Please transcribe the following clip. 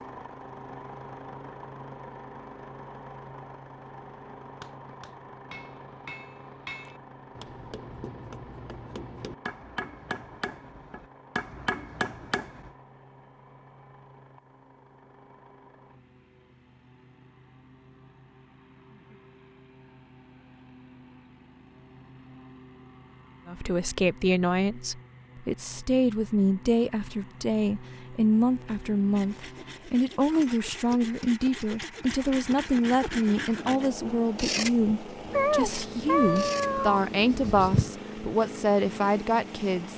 To escape the annoyance. It stayed with me day after day, and month after month, and it only grew stronger and deeper until there was nothing left of me in all this world but you. Just you. Thar ain't a boss, but what said if I'd got kids,